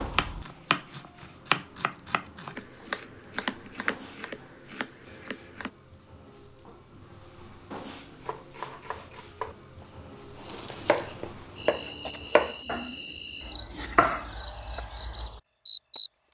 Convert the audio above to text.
(no speech)